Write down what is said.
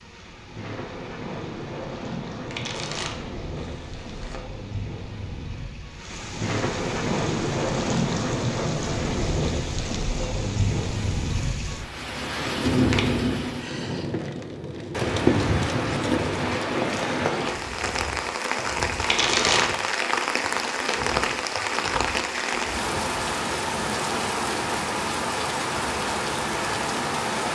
(no speech)